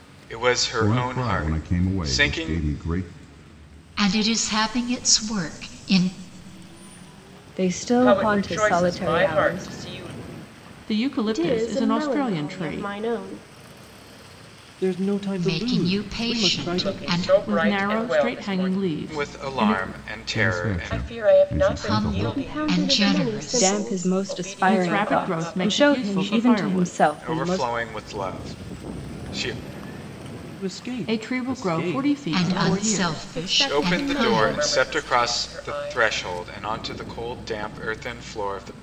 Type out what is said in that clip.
It was her own heart, when I came away, sinking, gave me great... and it is having its work in... They still haunt his solitary hours. The eucalyptus is an Australian tree. Mine own. There's no time to lose. Making you patient and with narrow, straight-hanging leaves. With alarm and terror. I fear I have not been yielding and generous. Damp his most aspiring thoughts and showed him even to himself. Overflowing with love. A tree will grow 40 feet and unselfish. She opened the door and stepped across the threshold and onto the cold, damp, earthen floor of the